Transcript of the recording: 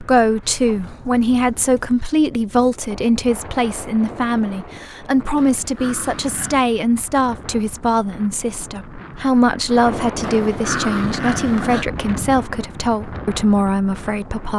go, too, when he had so completely vaulted into his place in the family and promised to be such a stay and staff to his father and sister. How much love had to do with this change, not even Frederick himself could have told. Tomorrow, I'm afraid, Papa.